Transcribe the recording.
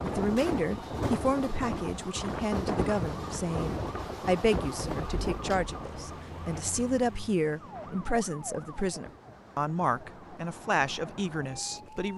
With the remainder, he formed a package which he handed to the governor, saying, "I beg you, sir, to take charge of this, and to seal it up here in presence of the prisoner." On Mark, and a flash of eagerness, but he